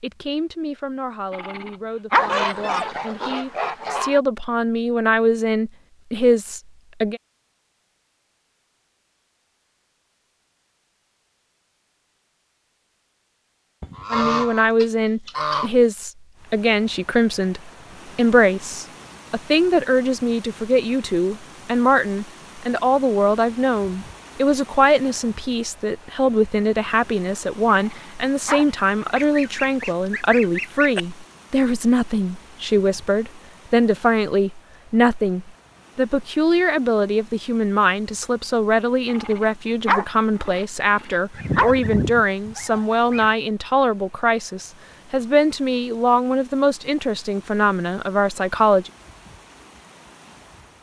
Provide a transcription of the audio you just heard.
It came to me from Norhala when we rode the flying block, and he sealed upon me when I was in his... again. Again, she crimsoned. Embrace. A thing that urges me to forget you two, and Martin, and all the world I've known. It was a quietness and peace that held within it a happiness at one and the same time utterly tranquil and utterly free. There was nothing, she whispered, then defiantly, nothing. The peculiar ability of the human mind to slip so readily into the refuge of the commonplace after, or even during, some well-nigh intolerable crisis has been to me long one of the most interesting phenomena of our psychology.